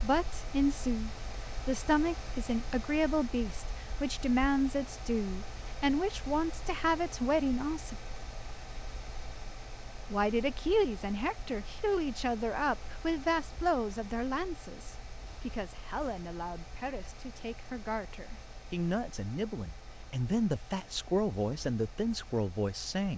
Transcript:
But, in sooth, the stomach is an agreeable beast which demands its due, and which wants to have its wedding also. Why did Achilles and Hector heal each other up with vast blows of their lances? Because Helen allowed Paris to take her garter. Eating nuts and nibbling, and then the fat squirrel voice and the thin squirrel voice sang.